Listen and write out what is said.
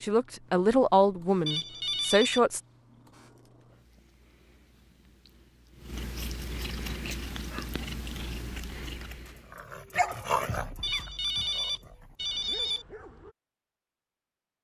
She looked a little old woman, so short.